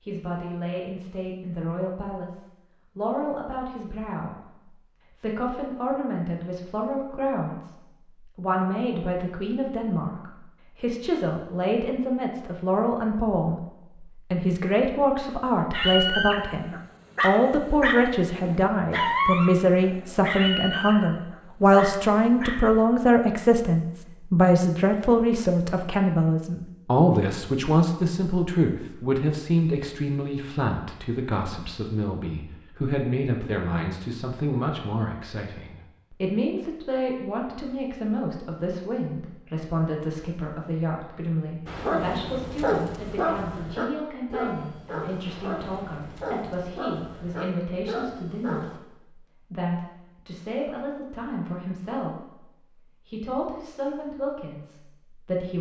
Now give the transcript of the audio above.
His body lay in state in the royal palace, laurel about his brow, the coffin ornamented with floral crowns, one made by the Queen of Denmark, his chisel laid in the midst of laurel and palm, and his great works of art placed about him. All the poor wretches had died from misery, suffering, and hunger, whilst trying to prolong their existence by the dreadful resort of cannibalism. All this, which was the simple truth, would have seemed extremely flat to the gossips of Milby, who had made up their minds to something much more exciting. "It means that they want to make the most of this wind," responded the skipper of the yacht grimly. The bashful steward had become the genial companion and interesting talker, and 'twas he, with invitations to dinner, that, to save a little time for himself, he told his servant Wilkins that he